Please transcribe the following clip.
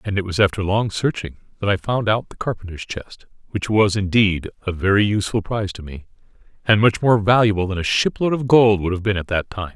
and it was after long searching that I found out the carpenter's chest, which was indeed a very useful prize to me, and much more valuable than a shipload of gold would have been at that time.